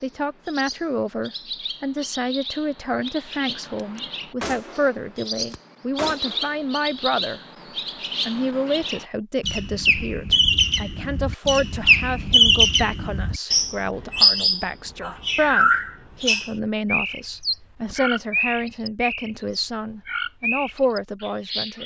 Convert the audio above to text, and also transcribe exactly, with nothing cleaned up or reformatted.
They talked the matter over and decided to return to Frank's home without further delay. "We want to find my brother," and he related how Dick had disappeared. "I can't afford to have him go back on us," growled Arnold Baxter. "Frank," came from the main office, and Senator Harrington beckoned to his son, and all four of the boys went in.